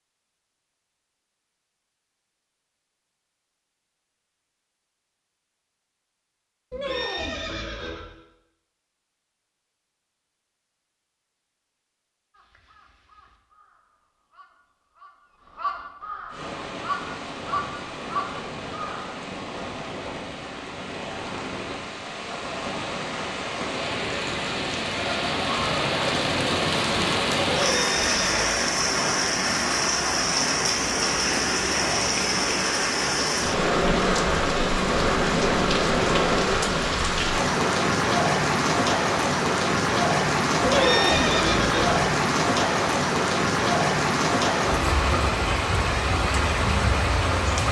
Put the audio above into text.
(no speech)